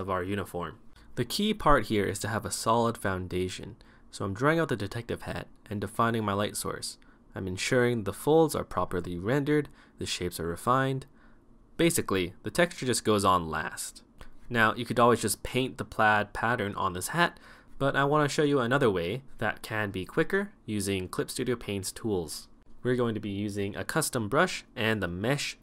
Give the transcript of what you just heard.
of our uniform. The key part here is to have a solid foundation. So I'm drawing out the detective hat and defining my light source. I'm ensuring the folds are properly rendered, the shapes are refined. Basically, the texture just goes on last. Now, you could always just paint the plaid pattern on this hat, but I want to show you another way that can be quicker using Clip Studio Paint's tools. We're going to be using a custom brush and the mesh